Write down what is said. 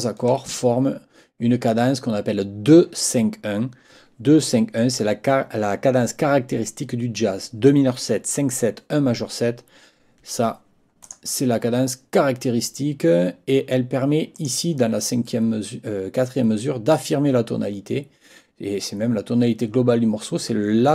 accords forment une cadence qu'on appelle 2-5-1. 2-5-1, c'est la cadence caractéristique du jazz. 2 mineur 7, 5-7, 1 majeur 7. Ça, c'est la cadence caractéristique et elle permet ici, dans la quatrième mesure, d'affirmer la tonalité. Et c'est même la tonalité globale du morceau, c'est la